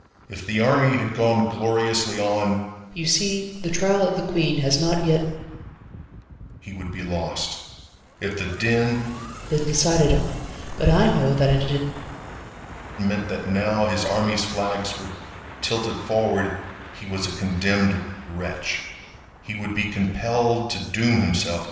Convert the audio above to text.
If the army had gone gloriously on... You see, the trial of the Queen has not yet... He would be lost. If the din... Been decided on, but I know that it didn't... meant that now his army's flags were tilted forward, he was a condemned wretch. He would be compelled to doom himself